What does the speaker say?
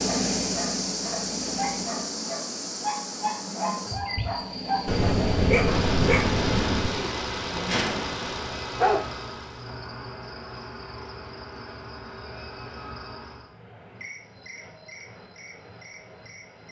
(no speech)